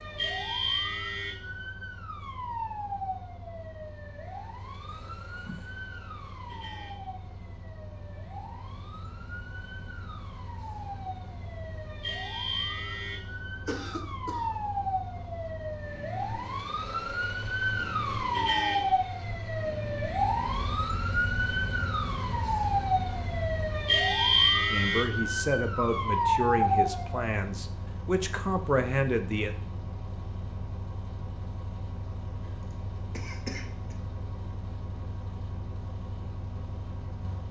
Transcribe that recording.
He set about maturing his plans, which comprehended the